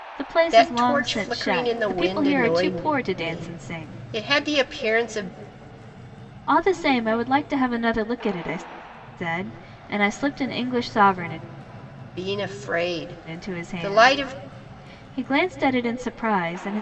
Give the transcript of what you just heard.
The place is long since shut. The people here are too poor to dance and sing. It had the appearance of... All the same, I would like to have another look at it, I said, and I slipped an English sovereign being afraid into his hand. The light of... He glanced at it in surprise, and